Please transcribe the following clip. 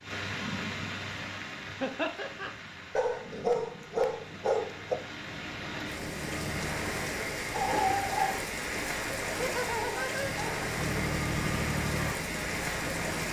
(no speech)